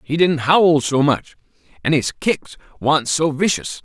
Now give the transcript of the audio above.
He didn't howl so much, and his kicks weren't so vicious.